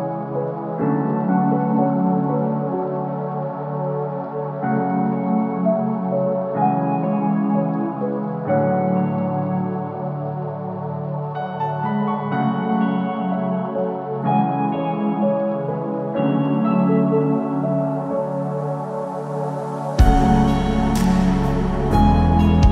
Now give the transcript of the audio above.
(no speech)